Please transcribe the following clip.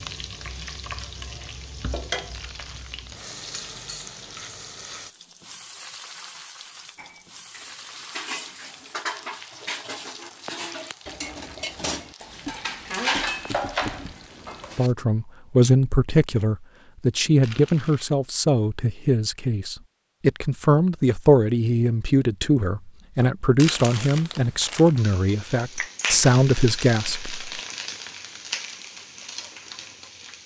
Bartram was in particular that she had given herself so to his case. It confirmed the authority he imputed to her, and it produced on him an extraordinary effect. The sound of his gasp,